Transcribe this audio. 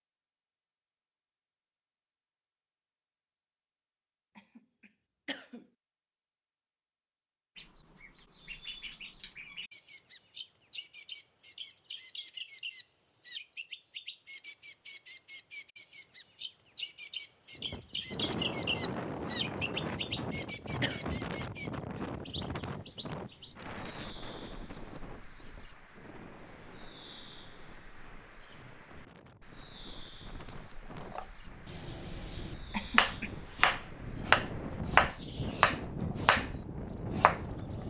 (no speech)